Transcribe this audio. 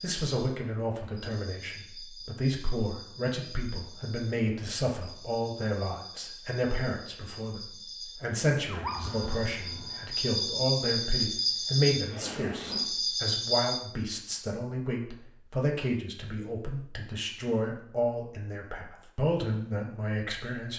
This was a wicked and awful determination, but these poor, wretched people had been made to suffer all their lives, and their parents before them, and centuries of oppression had killed all their pity, and made them as fierce as wild beasts that only wait for their cages to be opened to destroy all in their path. I told him that my experience